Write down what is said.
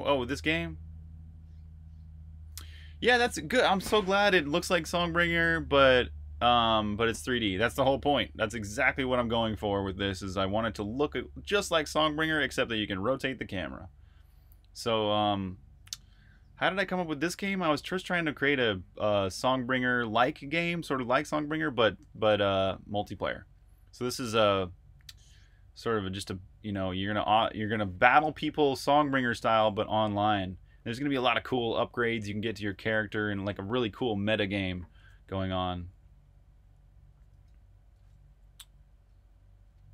Oh, this game? Yeah, that's good. I'm so glad it looks like Songbringer, but it's 3D. That's the whole point. That's exactly what I'm going for with this, is I want it to look just like Songbringer, except that you can rotate the camera. So, how did I come up with this game? I was just trying to create a Songbringer-like game, sort of like Songbringer, but multiplayer. So this is sort of just a, you know, you're gonna battle people Songbringer style, but online. There's gonna be a lot of cool upgrades you can get to your character, and like a really cool meta game going on.